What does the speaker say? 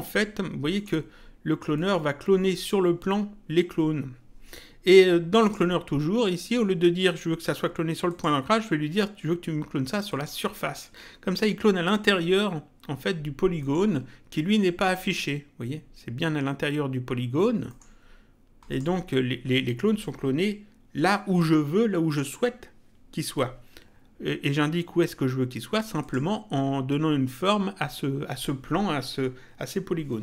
En fait, vous voyez que le cloneur va cloner sur le plan les clones. Et dans le cloneur toujours, ici, au lieu de dire je veux que ça soit cloné sur le point d'ancrage, je vais lui dire je veux que tu me clones ça sur la surface. Comme ça, il clone à l'intérieur en fait du polygone qui lui n'est pas affiché. Vous voyez, c'est bien à l'intérieur du polygone. Et donc les clones sont clonés là où je veux, là où je souhaite qu'ils soient. Et j'indique où est-ce que je veux qu'ils soient simplement en donnant une forme à ce plan, à ces polygones.